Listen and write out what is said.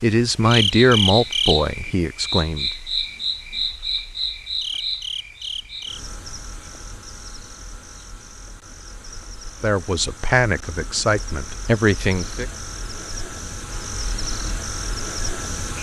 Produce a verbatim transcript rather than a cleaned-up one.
"It is my dear Maltboy," he exclaimed. There was a panic of excitement. Everything fixed.